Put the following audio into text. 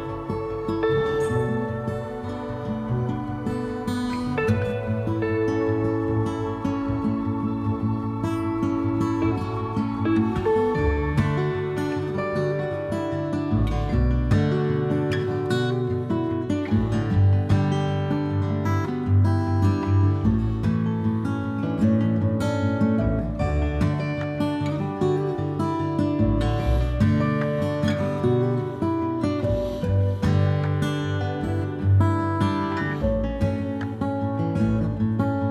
(no speech)